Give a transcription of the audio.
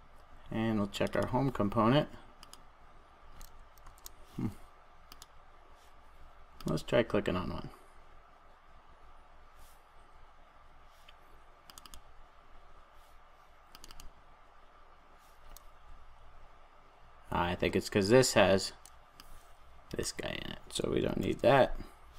And we'll check our home component. Let's try clicking on one. I think it's because this has this guy in it, so we don't need that.